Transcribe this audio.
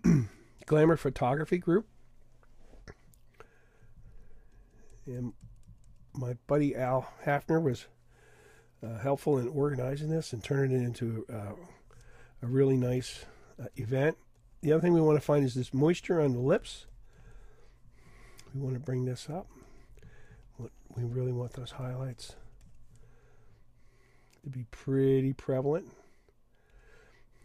Glamour Photography Group. And my buddy Al Hafner was helpful in organizing this and turning it into a really nice event. The other thing we want to find is this moisture on the lips. We want to bring this up. We really want those highlights to be pretty prevalent.